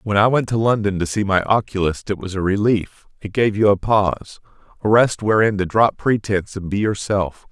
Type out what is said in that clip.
When I went to London to see my oculist, it was a relief. It gave you a pause, a rest wherein to drop pretense and be yourself.